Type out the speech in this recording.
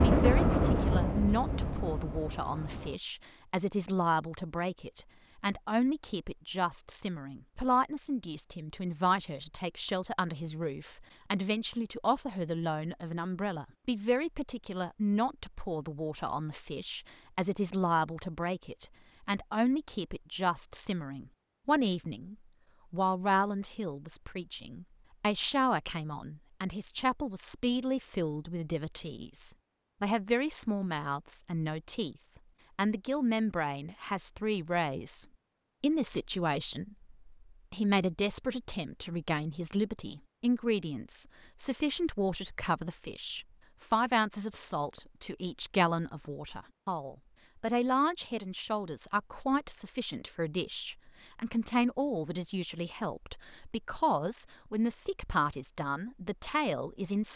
Be very particular not to pour the water on the fish, as it is liable to break it, and only keep it just simmering. Politeness induced him to invite her to take shelter under his roof, and eventually to offer her the loan of an umbrella. Be very particular not to pour the water on the fish, as it is liable to break it, and only keep it just simmering. One evening, while Rowland Hill was preaching, a shower came on, and his chapel was speedily filled with devotees. They have very small mouths and no teeth, and the gill membrane has 3 rays. In this situation, he made a desperate attempt to regain his liberty. Ingredients: sufficient water to cover the fish, 5 ounces of salt to each gallon of water, whole. But a large head and shoulders are quite sufficient for a dish, and contain all that is usually helped, because when the thick part is done, the tail is in